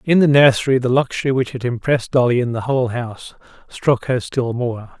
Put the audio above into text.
In the nursery, the luxury which had impressed Dolly in the whole house struck her still more.